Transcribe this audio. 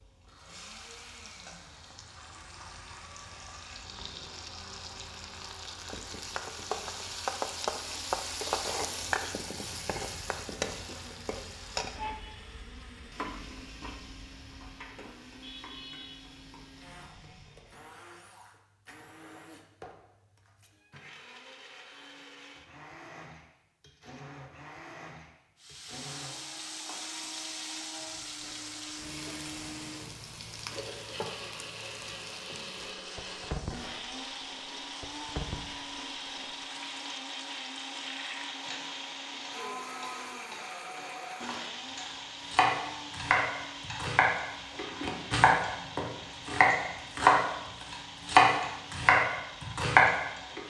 (no speech)